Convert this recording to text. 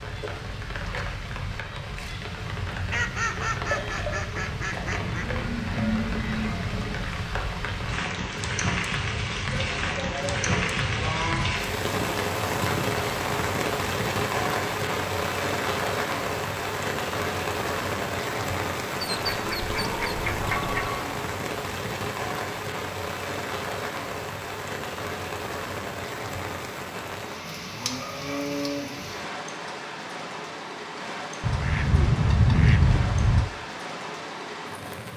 (no speech)